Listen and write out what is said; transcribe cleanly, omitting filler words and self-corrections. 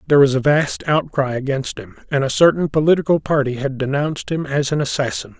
There was a vast outcry against him, and a certain political party had denounced him as an assassin.